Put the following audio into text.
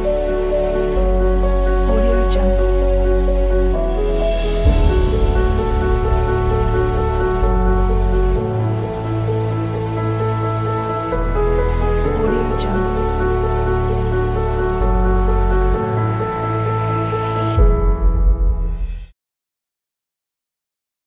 (no speech)